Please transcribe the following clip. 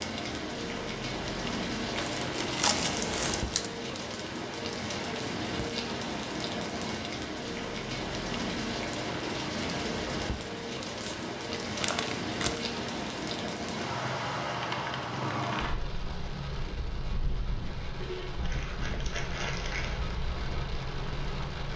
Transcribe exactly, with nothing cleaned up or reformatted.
(no speech)